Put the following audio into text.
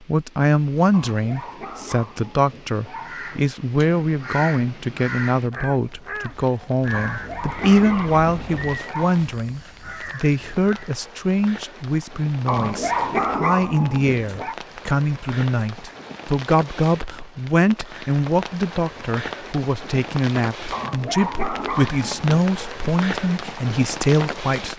"What I am wondering," said the doctor, "is where we're going to get another boat to go home in." But even while he was wondering, they heard a strange whispering noise high in the air, coming through the night. So Gub-Gub went and woke the doctor, who was taking a nap. Jip, with his nose pointing and his tail quite